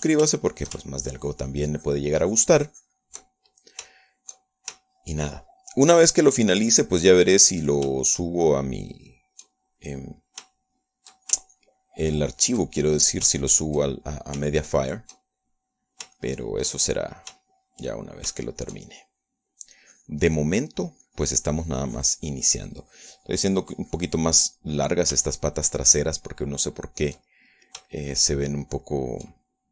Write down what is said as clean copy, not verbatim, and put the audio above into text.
suscríbase porque pues más de algo también le puede llegar a gustar. Y nada, una vez que lo finalice, pues ya veré si lo subo a mi... el archivo, quiero decir, si lo subo a Mediafire. Pero eso será ya una vez que lo termine. De momento, pues estamos nada más iniciando. Estoy haciendo un poquito más largas estas patas traseras porque no sé por qué se ven un poco